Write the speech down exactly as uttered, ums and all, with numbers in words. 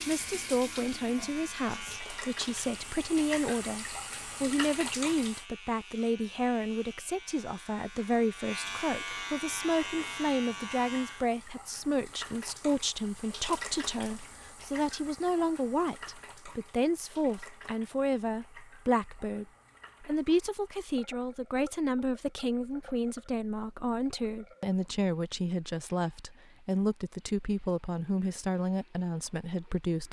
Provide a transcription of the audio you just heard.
Mister Stork went home to his house, which he set prettily in order, for he never dreamed but that the Lady Heron would accept his offer at the very first croak, for the smoke and flame of the dragon's breath had smirched and scorched him from top to toe, so that he was no longer white, but thenceforth and forever Blackbird. In the beautiful cathedral, the greater number of the kings and queens of Denmark are interred. In the chair which he had just left, and looked at the two people upon whom his startling announcement had produced